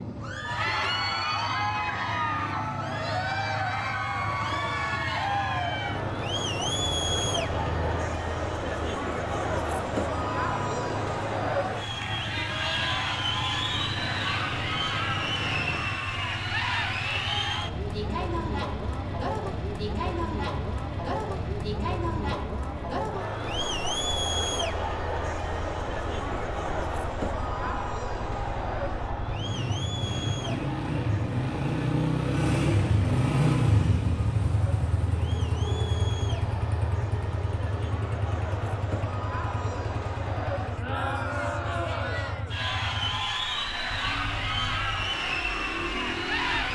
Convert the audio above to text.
(no speech)